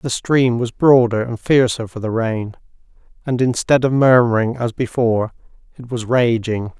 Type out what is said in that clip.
The stream was broader and fiercer for the rain, and instead of murmuring as before, it was raging